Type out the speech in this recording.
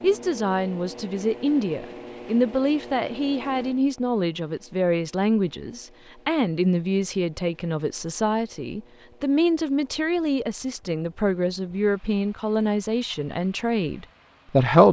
His design was to visit India, in the belief that he had in his knowledge of its various languages, and in the views he had taken of its society, the means of materially assisting the progress of European colonization and trade. That held